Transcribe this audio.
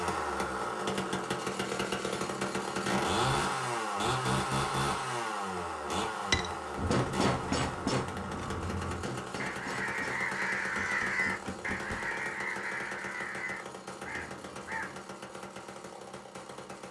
(no speech)